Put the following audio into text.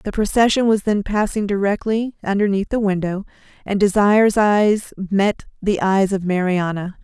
The procession was then passing directly underneath the window, and Desire's eyes met the eyes of Mariana.